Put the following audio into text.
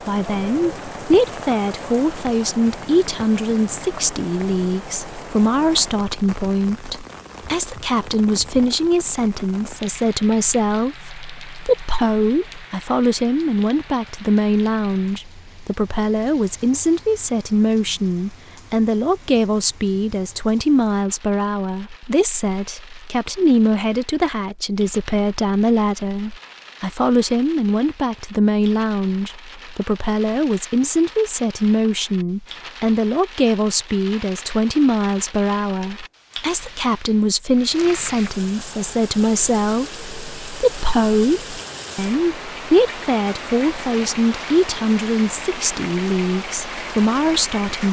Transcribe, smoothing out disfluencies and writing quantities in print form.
By then, we had fared 4,860 leagues from our starting point. As the captain was finishing his sentence, I said to myself, "But Poe!" I followed him and went back to the main lounge. The propeller was instantly set in motion, and the log gave our speed as 20 miles per hour. This said, Captain Nemo headed to the hatch and disappeared down the ladder. I followed him and went back to the main lounge. The propeller was instantly set in motion, and the log gave our speed as 20 miles per hour. As the captain was finishing his sentence, I said to myself, "But Poe!" Then we had fared 4,860 leagues from our starting